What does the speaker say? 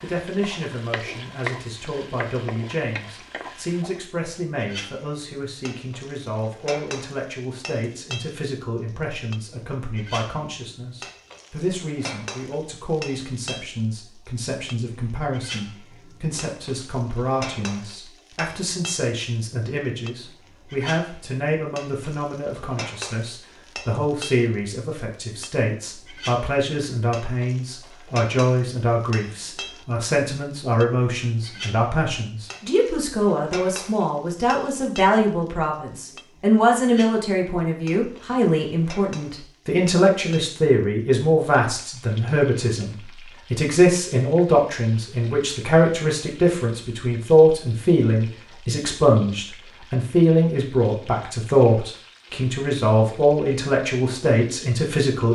The definition of emotion, as it is taught by W. James, seems expressly made for us who are seeking to resolve all intellectual states into physical impressions accompanied by consciousness. For this reason, we ought to call these conceptions of comparison, conceptus comparationis. After sensations and images, we have, to name among the phenomena of consciousness, the whole series of affective states, our pleasures and our pains, our joys and our griefs, our sentiments, our emotions, and our passions. Guipuscoa, though a small, was doubtless a valuable province, and was, in a military point of view, highly important. The intellectualist theory is more vast than Herbertism. It exists in all doctrines in which the characteristic difference between thought and feeling is expunged, and feeling is brought back to thought, seeking to resolve all intellectual states into physical